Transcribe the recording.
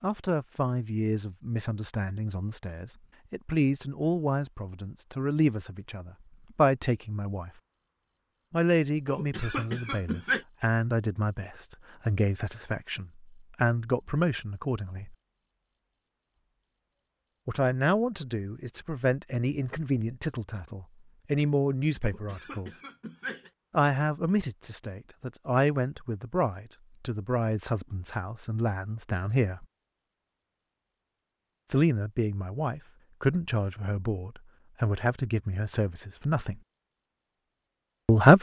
After 5 years of misunderstandings on the stairs, it pleased an all-wise Providence to relieve us of each other by taking my wife. My lady got me put under the bailiff, and I did my best, and gave satisfaction, and got promotion accordingly. What I now want to do is to prevent any inconvenient tittle-tattle, any more newspaper articles. I have omitted to state that I went with the bride to the bride's husband's house and lands down here. Selina, being my wife, couldn't charge for her board, and would have to give me her services for nothing. We'll have